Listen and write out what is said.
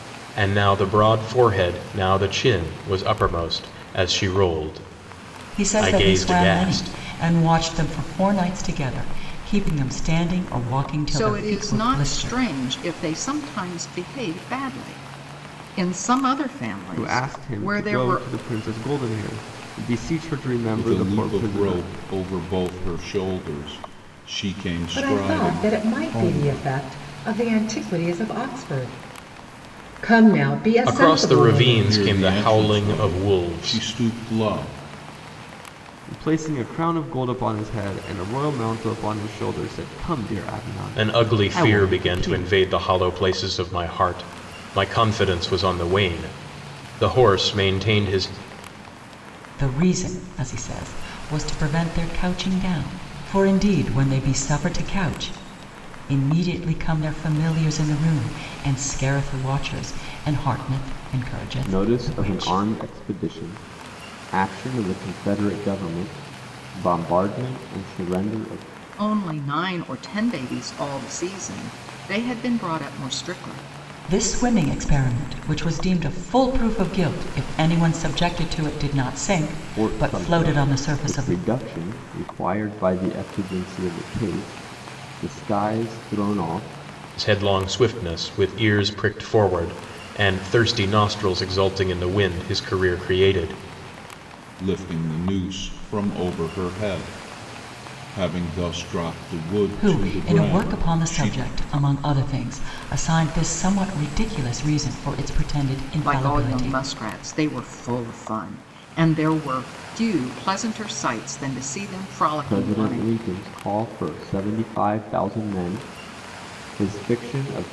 And now the broad forehead, now the chin, was uppermost as she rolled. He says that he swam many and watched them for 4 nights together, keeping them standing or walking till their feet were blistered. So it is not strange if they sometimes behave badly. In some other families, who asked him where to go to the Princess Goldenhair and beseech her to remember the poor prisoner. With a loop of rope over both her shoulders, she came striding. But I thought that it might be the effect of the antiquities of Oxford. Come now, be a Across the ravines came the howling of wolves. She stooped low. And placing a crown of gold upon his head and a royal mantle upon his shoulders, said, "Come, dear Avenant." An ugly fear began to invade the hollow places of my heart. My confidence was on the wane. The horse maintained his... The reason, as he says, was to prevent their couching down. For indeed, when they be suffered to couch, immediately come their familiars in the room, and scareth the watchers, and hearteneth, encourageth. Notice of an armed expedition, action of the Confederate government, bombardment and surrender of... Only 9 or 10 babies all the season. They had been brought up more strictly. This swimming experiment, which was deemed a full proof of guilt if anyone subjected to it did not sink, but floated on the surface of the reduction required by the exigency of the case, the skies thrown off, his headlong swiftness, with ears pricked forward, and thirsty nostrils exulting in the wind his career created. Lifting the noose from over her head, having thus dropped the wood to the ground. In a work upon the subject, among other things, assigned this somewhat ridiculous reason for its pretended infallibility. Like all young muskrats, they were full of fun, and there were few pleasanter sights than to see them frolicking. President Lincoln's call for 75,000 men, his fiction of